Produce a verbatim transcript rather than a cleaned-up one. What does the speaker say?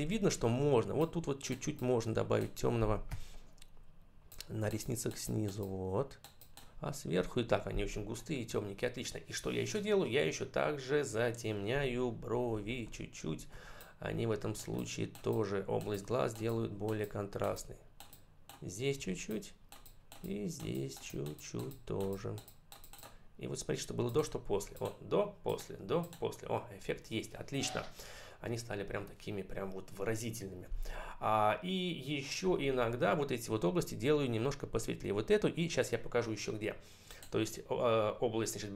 И видно, что можно. Вот тут вот чуть-чуть можно добавить темного на ресницах снизу. Вот. А сверху и так они очень густые и темненькие. Отлично. И что я еще делаю? Я еще также затемняю брови чуть-чуть. Они в этом случае тоже область глаз делают более контрастной. Здесь чуть-чуть. И здесь чуть-чуть тоже. И вот смотрите, что было до, что после. О, до, после, до, после. О, эффект есть. Отлично. Они стали прям такими, прям вот выразительными. А, и еще иногда вот эти вот области делаю немножко посветлее. Вот эту. И сейчас я покажу еще где. То есть э, область, значит,